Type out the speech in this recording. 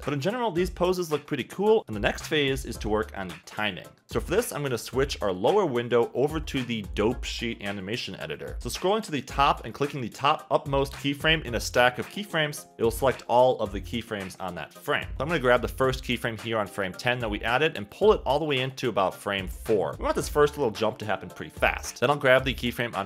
But in general, these poses look pretty cool, and the next phase is to work on timing. So for this, I'm going to switch our lower window over to the Dope Sheet animation editor. So scrolling to the top and clicking the top upmost keyframe in a stack of keyframes, it will select all of the keyframes on that frame. So I'm going to grab the first keyframe here on frame 10 that we added and pull it all the way into about frame 4. We want this first little jump to happen pretty fast. Then I'll grab the keyframe on